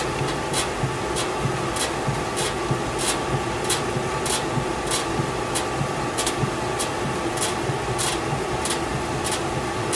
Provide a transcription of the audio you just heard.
(no speech)